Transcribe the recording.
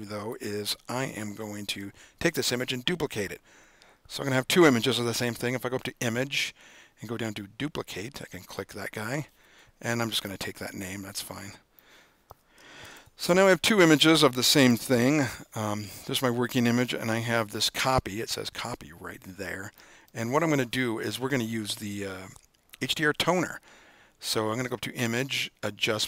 though is I am going to take this image and duplicate it. So I'm going to have two images of the same thing. If I go up to Image and go down to Duplicate, I can click that guy, and I'm just going to take that name. That's fine. So now I have two images of the same thing. There's my working image, and I have this copy. It says copy right there. And what I'm going to do is we're going to use the HDR toner. So I'm going to go up to Image, Adjust